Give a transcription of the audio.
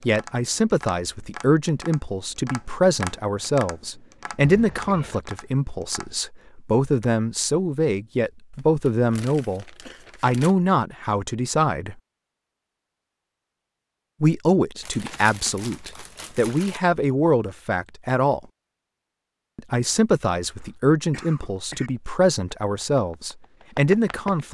Yet I sympathize with the urgent impulse to be present ourselves, and in the conflict of impulses, both of them so vague, yet both of them noble, I know not how to decide. We owe it to the Absolute that we have a world of fact at all. I sympathize with the urgent impulse to be present ourselves, and in the conflict